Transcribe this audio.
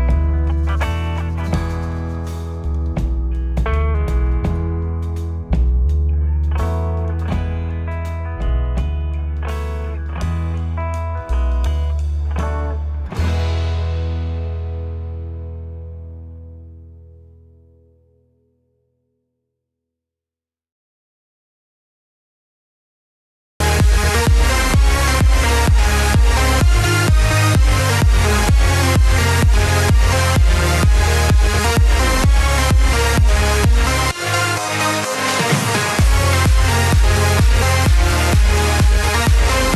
(no speech)